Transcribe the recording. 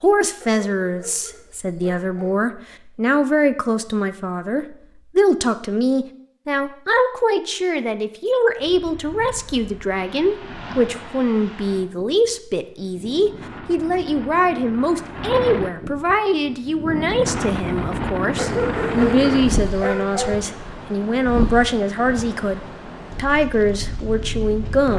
"Horse feathers," said the other boar, now very close to my father. "They'll talk to me." Now, I'm quite sure that if you were able to rescue the dragon, which wouldn't be the least bit easy, he'd let you ride him most anywhere, provided you were nice to him, of course. "I'm busy," said the rhinoceros, and he went on brushing as hard as he could. Tigers were chewing gum.